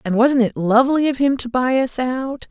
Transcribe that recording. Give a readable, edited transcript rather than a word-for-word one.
And wasn't it lovely of him to buy us out?